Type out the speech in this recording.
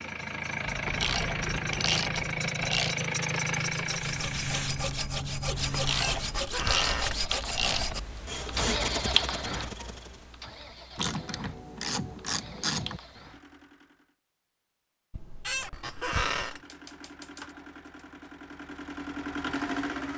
(no speech)